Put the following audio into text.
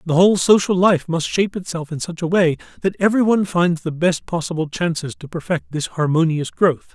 The whole social life must shape itself in such a way that everyone finds the best possible chances to perfect this harmonious growth.